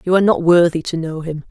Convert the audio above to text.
You are not worthy to know him.